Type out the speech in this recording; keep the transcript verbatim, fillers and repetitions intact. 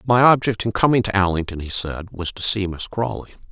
My object in coming to Allington, he said, was to see Miss Crawley.